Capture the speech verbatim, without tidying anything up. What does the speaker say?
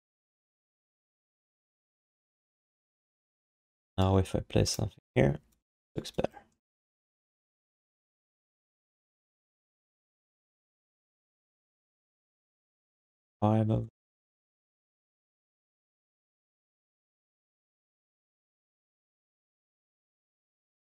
Now if I place something here, it looks better. Five of